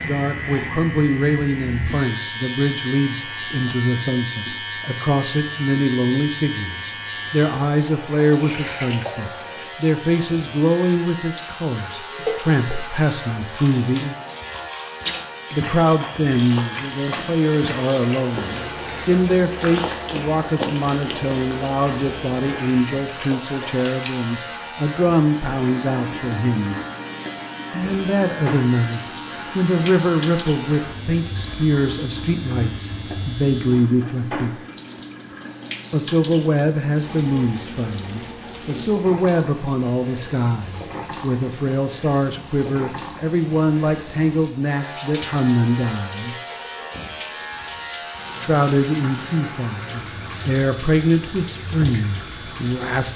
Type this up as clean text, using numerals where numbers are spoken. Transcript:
Dark with crumbling railing and planks, the bridge leads into the sunset. Across it many lonely figures, their eyes aflare with the sunset, their faces glowing with its colors, tramp past me through the crowd thins, the players are alone. In their fates the raucous monotone, loud with gaudy angel, prince, or cherubim, a drum pounds out the hymn. And that other night, when the river rippled with faint spears of street lights vaguely reflected. A silver web has the moon spun, a silver web upon all the sky, where the frail stars quiver, every one like tangled gnats that hum and die. Shrouded in sea fog, air pregnant with spring, rasping